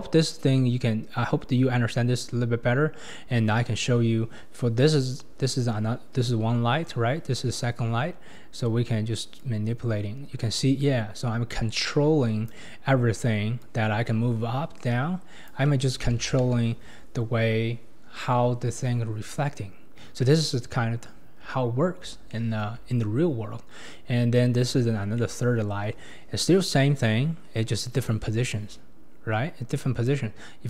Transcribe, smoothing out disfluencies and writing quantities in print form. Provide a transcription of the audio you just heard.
this thing I hope that you understand this a little bit better, and I can show you. For this is one light, right? This is second light, so we can just manipulating. You can see, yeah, so I'm controlling everything that I can move up, down. I'm just controlling the way how the thing is reflecting. So this is kind of how it works in the real world. And then this is another third light. It's still same thing, it's just different positions, right? A different position. If